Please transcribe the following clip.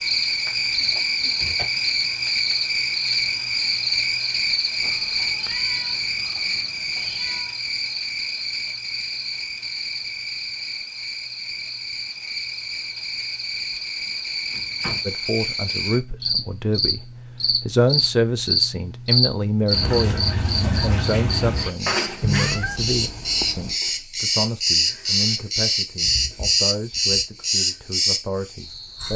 Had fought unto Rupert or Derby. His own services seemed eminently meritorious, and his own sufferings eminently severe. Dishonesty and incapacity of those who had succeeded to his authority